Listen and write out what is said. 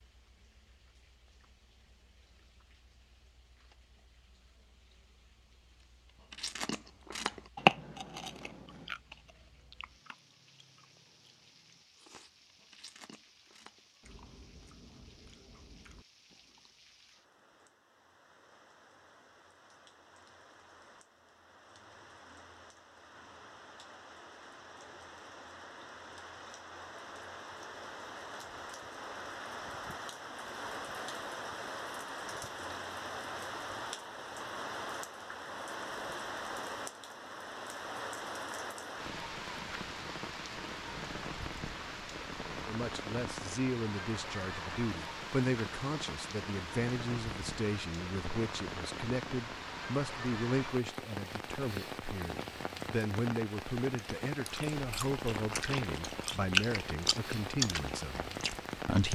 Much less zeal in the discharge of duty, when they were conscious that the advantages of the station with which it was connected must be relinquished at a determinate period, than when they were permitted to entertain a hope of obtaining by meriting a continuance of it. And